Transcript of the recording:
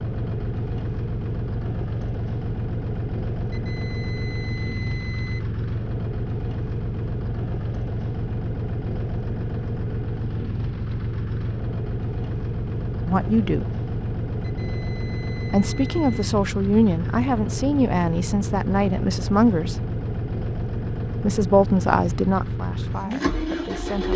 What you do. And speaking of the social union, I haven't seen you, Annie, since that night at Mrs. Munger's. Mrs. Bolton's eyes did not flash fire, but they sent a